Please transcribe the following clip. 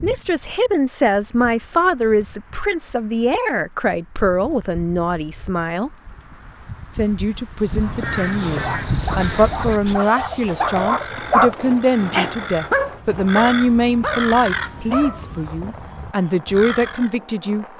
"Mistress Hibbins says my father is the Prince of the Air," cried Pearl, with a naughty smile. "Send you to prison for 10 years, and but for a miraculous chance would have condemned you to death. But the man you maimed for life pleads for you, and the jury that convicted you